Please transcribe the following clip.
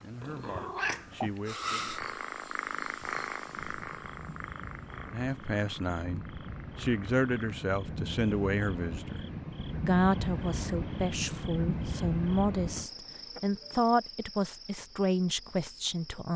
In her heart, she whispered. 9:30, she exerted herself to send away her visitor. Garter was so bashful, so modest, and thought it was a strange question to